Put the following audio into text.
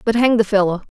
But hang the fellow.